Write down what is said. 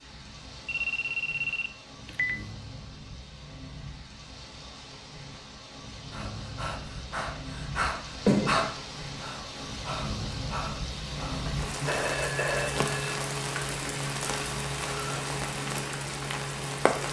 (no speech)